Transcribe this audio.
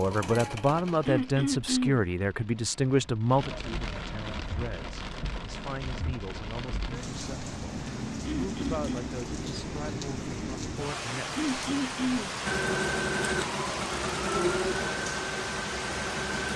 However, but at the bottom of that dense obscurity there could be distinguished a multitude of metallic threads, as fine as needles and almost imperceptible. They moved about like those indescribable phosphoric nets.